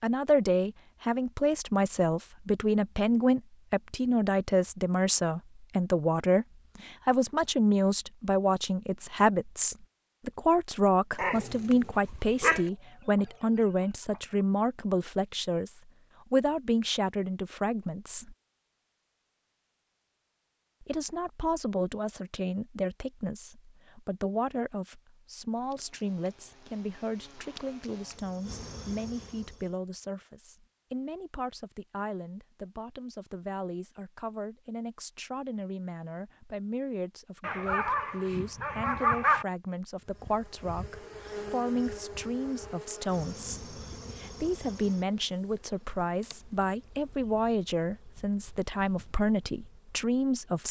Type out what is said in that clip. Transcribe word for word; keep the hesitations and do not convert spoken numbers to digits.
Another day, having placed myself between a penguin Aptenodytes demersa and the water, I was much amused by watching its habits. The quartz rock must have been quite pasty when it underwent such remarkable flexures without being shattered into fragments. It is not possible to ascertain their thickness, but the water of small streamlets can be heard trickling through the stones many feet below the surface. In many parts of the island, the bottoms of the valleys are covered in an extraordinary manner by myriads of great, loose, angular fragments of the quartz rock, forming streams of stones. These have been mentioned with surprise by every voyager since the time of Pernety. Streams of